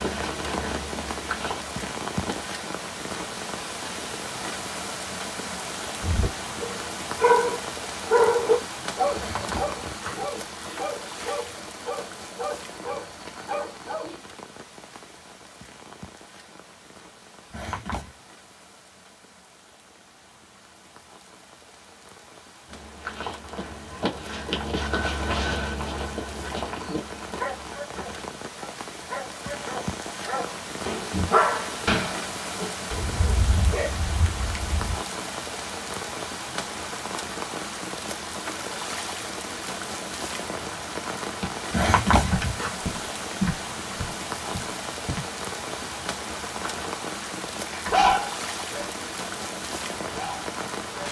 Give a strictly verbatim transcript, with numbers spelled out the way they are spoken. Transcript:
(no speech)